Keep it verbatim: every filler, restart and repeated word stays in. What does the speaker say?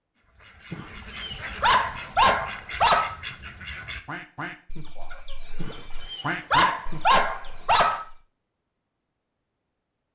(no speech)